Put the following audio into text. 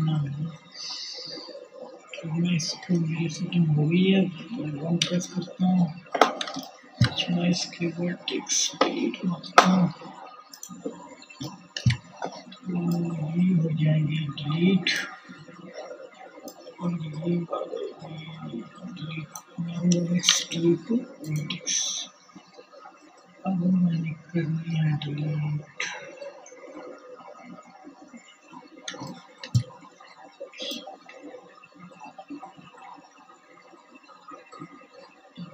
मैं इसको मेरी सेटिंग हो गई है, तो प्रेस करता हूँ, मैं इसके वर्टेक्स डिलीट मारता हूँ, ये हो जाएंगे डिलीट और ये डिलीट वर्टेक्स। अब मैंने करनी है डिलीट